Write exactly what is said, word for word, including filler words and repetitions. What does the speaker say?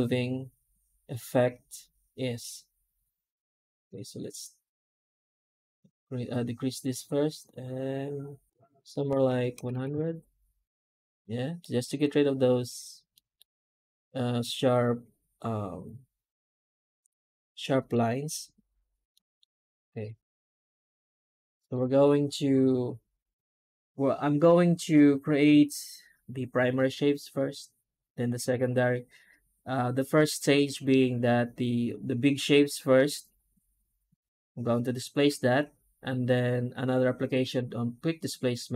moving effect is. Okay, so let's uh, decrease this first, and somewhere like one hundred. Yeah, just to get rid of those uh, sharp um, sharp lines. Okay, so we're going to, well, I'm going to create the primary shapes first, then the secondary. Uh, the first stage being that the the big shapes first. I'm going to displace that, and then another application on quick displacement.